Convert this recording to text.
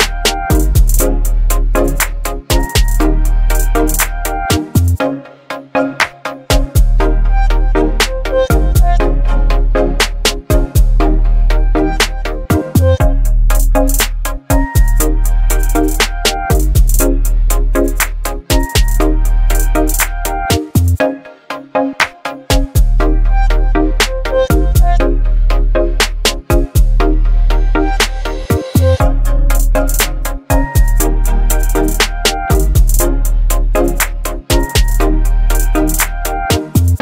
(no speech)